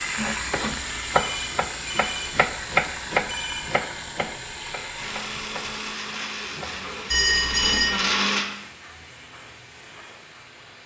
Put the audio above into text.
(no speech)